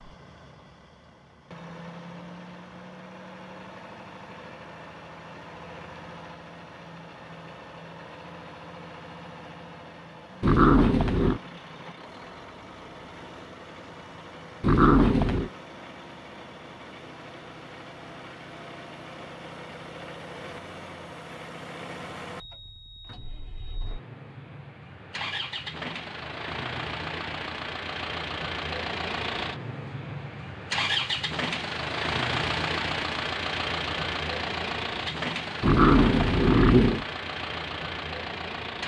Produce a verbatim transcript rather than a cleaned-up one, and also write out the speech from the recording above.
(no speech)